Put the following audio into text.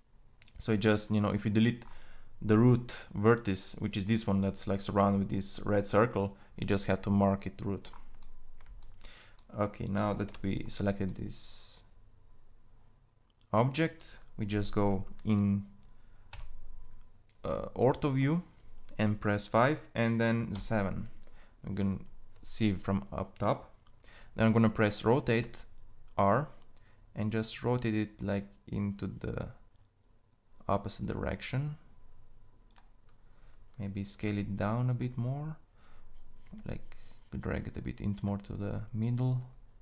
So it just, if you delete the root vertex, which is this one that's like surrounded with this red circle, you just have to mark it root. Okay, now that we selected this object, we just go in ortho view and press 5 and then 7. I'm gonna see from up top. Then I'm gonna press rotate R and just rotate it like into the opposite direction. Maybe scale it down a bit more, like drag it a bit more to the middle.